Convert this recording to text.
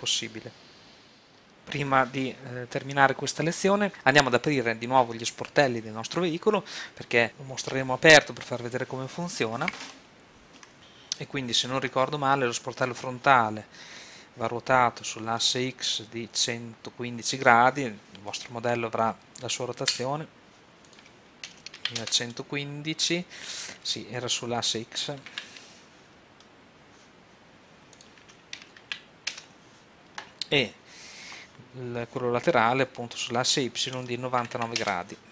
possibile. Prima di terminare questa lezione andiamo ad aprire di nuovo gli sportelli del nostro veicolo, perché lo mostreremo aperto per far vedere come funziona. E quindi, se non ricordo male, lo sportello frontale va ruotato sull'asse X di 115 gradi, il vostro modello avrà la sua rotazione, 115, sì, era sull'asse X. E quello laterale appunto sull'asse Y di 99 gradi.